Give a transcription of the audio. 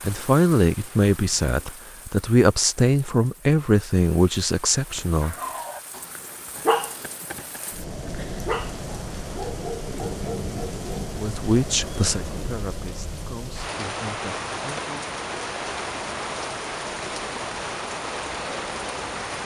And finally, it may be said that we abstain from everything which is exceptional. With which the psychotherapist goes to contact